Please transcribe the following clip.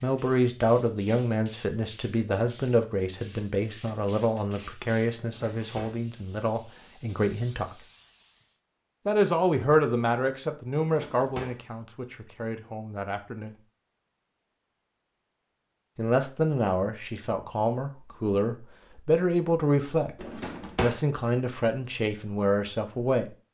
Milbury's doubt of the young man's fitness to be the husband of Grace had been based not a little on the precariousness of his holdings and little in Great Hintock. That is all we heard of the matter except the numerous garbling accounts which were carried home that afternoon. In less than an hour she felt calmer, cooler, better able to reflect, less inclined to fret and chafe and wear herself away.